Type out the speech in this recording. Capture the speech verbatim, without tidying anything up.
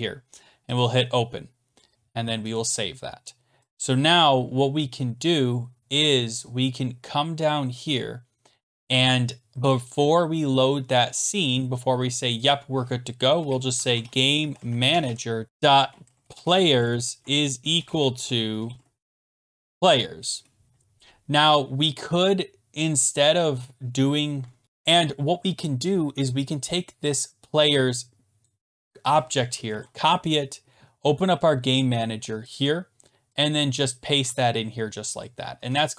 here, and we'll hit open, and then we will save that. So now what we can do is we can come down here, and before we load that scene, before we say, yep, we're good to go, we'll just say game manager dot players is equal to players. Now we could, instead of doing, and what we can do is we can take this players object here, copy it, open up our game manager here, and then just paste that in here just like that. And that's